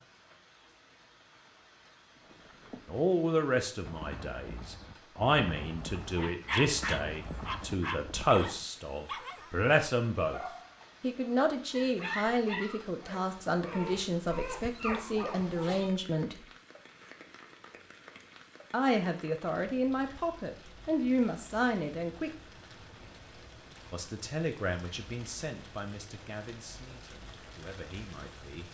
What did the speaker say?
All the rest of my days, I mean to do it this day to the toast of bless 'em both." He could not achieve highly difficult tasks under conditions of expectancy and derangement. "I have the authority in my pocket, and you must sign it, and quick." Was the telegram which had been sent by Mr. Gavin Smeaton, whoever he might be,